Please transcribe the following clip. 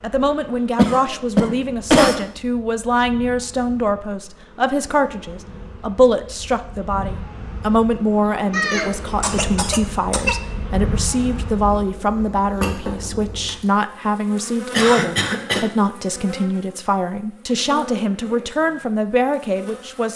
At the moment when Gavroche was relieving a sergeant who was lying near a stone doorpost of his cartridges, a bullet struck the body. A moment more and it was caught between two fires, and it received the volley from the battery piece, which, not having received the order, had not discontinued its firing. To shout to him to return from the barricade, which was